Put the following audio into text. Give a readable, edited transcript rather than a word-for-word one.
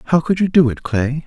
How could you do it, Clay?